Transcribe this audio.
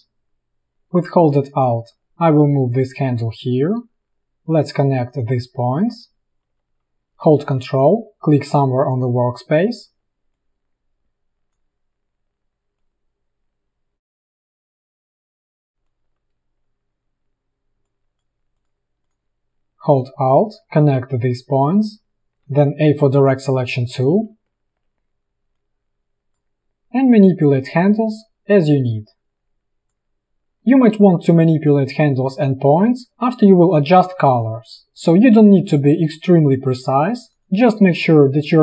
With Hold Alt, I will move this handle here. Let's connect these points. Hold Ctrl, click somewhere on the workspace. Hold Alt, connect these points, then A for Direct Selection tool, and manipulate handles as you need. You might want to manipulate handles and points after you will adjust colors, so you don't need to be extremely precise, just make sure that you're